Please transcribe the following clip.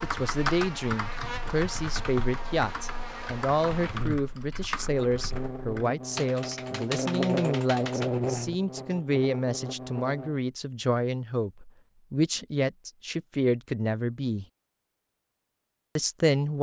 It was the Daydream, Percy's favorite yacht, and all her crew of British sailors, her white sails, glistening in the moonlight, seemed to convey a message to Marguerite of joy and hope, which yet she feared could never be. This thin,